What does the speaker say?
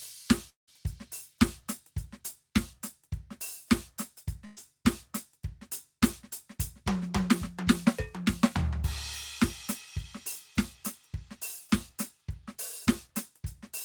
(no speech)